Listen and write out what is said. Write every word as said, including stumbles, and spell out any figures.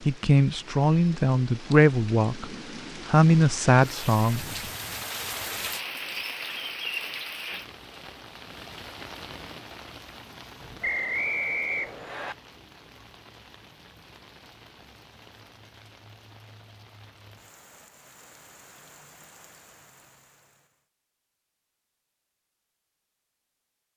He came strolling down the gravel walk, humming a sad song.